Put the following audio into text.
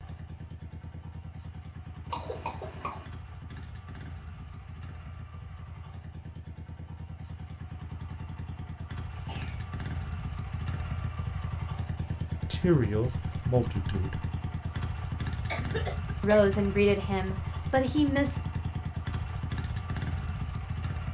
Material multitude. Rose and greeted him, but he missed